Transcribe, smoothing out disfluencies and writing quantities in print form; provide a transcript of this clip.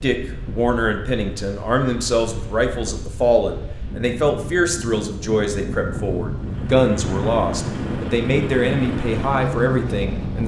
Dick, Warner, and Pennington armed themselves with rifles of the fallen, and they felt fierce thrills of joy as they crept forward. Guns were lost, but they made their enemy pay high for everything, and